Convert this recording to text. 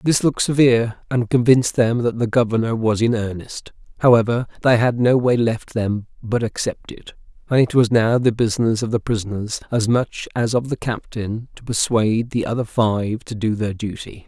This looked severe and convinced them that the governor was in earnest. However, they had no way left them but accept it, and it was now the business of the prisoners as much as of the captain to persuade the other 5 to do their duty.